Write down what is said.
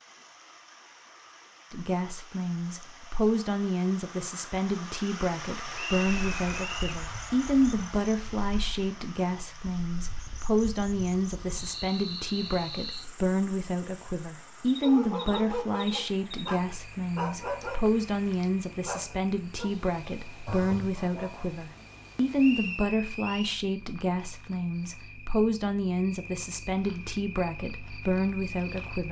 Gas flames, posed on the ends of the suspended T-bracket, burned without a quiver. Even the butterfly-shaped gas flames, posed on the ends of the suspended T-bracket, burned without a quiver. Even the butterfly-shaped gas flames, posed on the ends of the suspended T-bracket, burned without a quiver. Even the butterfly-shaped gas flames, posed on the ends of the suspended T-bracket, burned without a quiver.